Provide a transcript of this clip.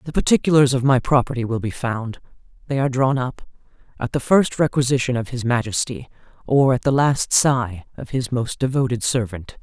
The particulars of my property will be found. They are drawn up at the first requisition of His Majesty, or at the last sigh of his most devoted servant.